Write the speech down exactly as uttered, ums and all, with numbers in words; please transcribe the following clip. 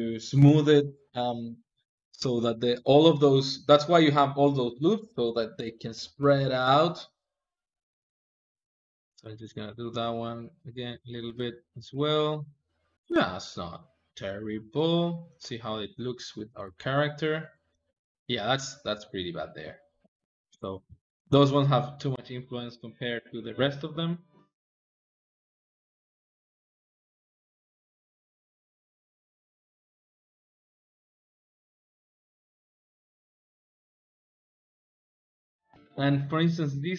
smooth it um, so that the all of those, that's why you have all those loops, so that they can spread out. So I'm just gonna do that one again a little bit as well. Yeah, it's not terrible. See how it looks with our character. Yeah, that's that's pretty bad there. So those ones have too much influence compared to the rest of them. And for instance, this